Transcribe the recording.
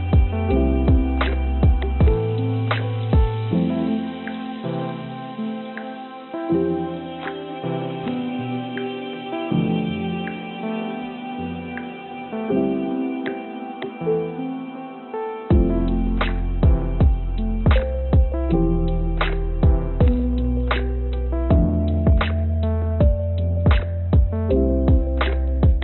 (no speech)